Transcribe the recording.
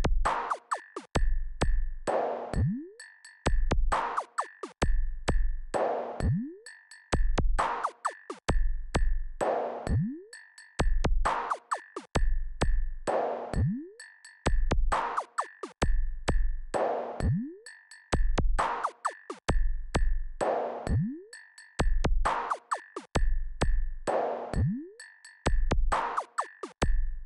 (no speech)